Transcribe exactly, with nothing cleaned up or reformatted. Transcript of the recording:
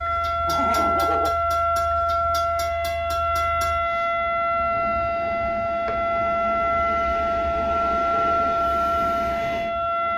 (no speech)